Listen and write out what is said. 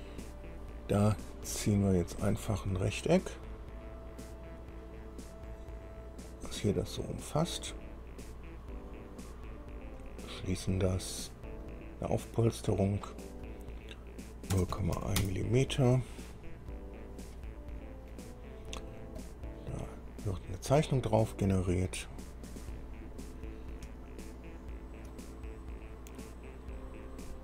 Da ziehen wir jetzt einfach ein Rechteck, was hier das so umfasst. Schließen das eine Aufpolsterung 0,1 mm. Da wird eine Zeichnung drauf generiert.